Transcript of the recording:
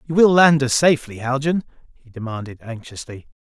"You will land us safely, Haljan?" he demanded anxiously.